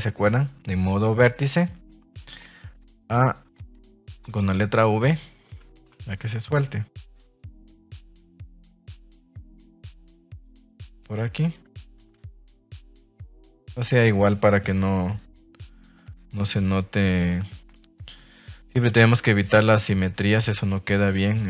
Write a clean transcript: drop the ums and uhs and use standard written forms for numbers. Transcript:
¿Se acuerdan? En modo vértice. Con la letra V. A que se suelte. Por aquí. O sea, igual para que no se note. Siempre tenemos que evitar las simetrías, eso no queda bien